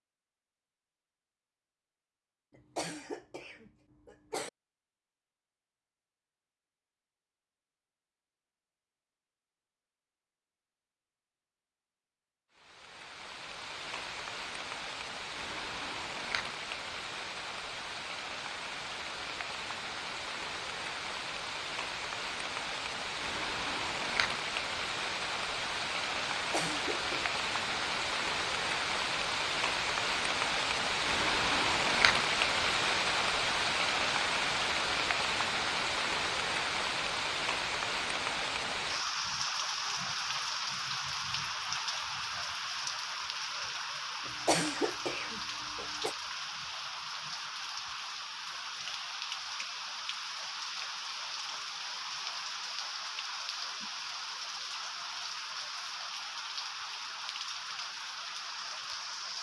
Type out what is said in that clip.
(no speech)